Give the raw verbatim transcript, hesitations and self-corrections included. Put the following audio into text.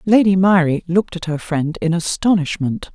Lady Myrie looked at her friend in astonishment.